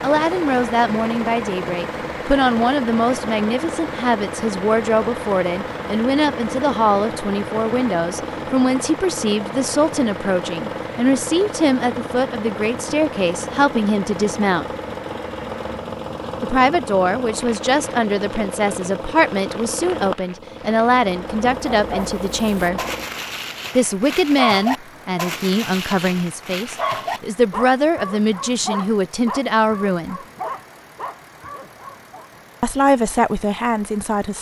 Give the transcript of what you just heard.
Aladdin rose that morning by daybreak, put on one of the most magnificent habits his wardrobe afforded, and went up into the hall of 24 windows, from whence he perceived the Sultan approaching, and received him at the foot of the great staircase, helping him to dismount. The private door, which was just under the princess's apartment, was soon opened, and Aladdin conducted up into the chamber. "This wicked man," added he, uncovering his face, "is the brother of the magician who attempted our ruin." Maslova sat with her hands inside her